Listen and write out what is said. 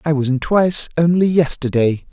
I wasn't twice, only yesterday.